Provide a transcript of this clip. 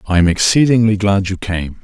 I am exceedingly glad you came.